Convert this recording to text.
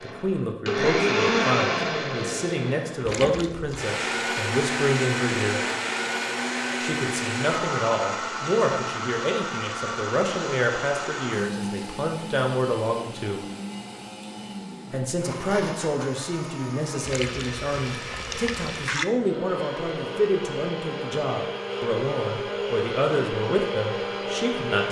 The queen looked reproachfully at Clarence, who was sitting next to the lovely princess and whispering in her ear. She could see nothing at all, nor could she hear anything except the rushing air past her ears as they plunged downward along the tube. And since a private soldier seems to be necessary to this army, Tik-Tok is the only one of our party fitted to undertake the job. Forlorn, where the others were with them, she could not